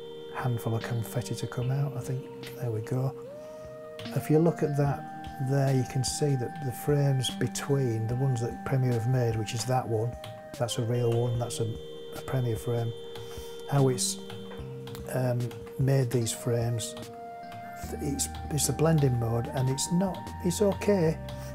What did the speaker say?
handful of confetti to come out, I think. There we go. If you look at that there, you can see that the frames between the ones that Premier have made, which is that one, that's a real one, that's a Premier frame, how it's made these frames, it's a blending mode, and it's okay,